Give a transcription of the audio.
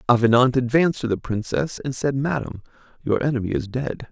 Avenant advanced to the princess and said, "Madam, your enemy is dead."